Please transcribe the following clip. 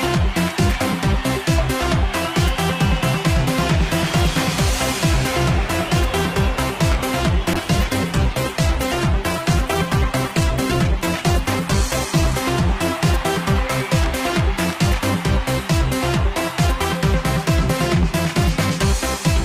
(no speech)